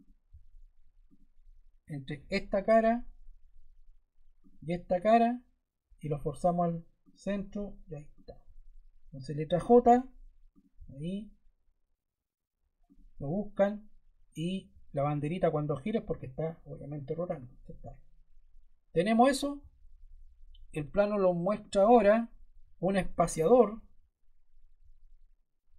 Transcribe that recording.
entre esta cara y lo forzamos al centro y ahí está. Entonces letra J, ahí lo buscan y la banderita cuando gires porque está obviamente rotando. Tenemos eso. El plano lo muestra ahora un espaciador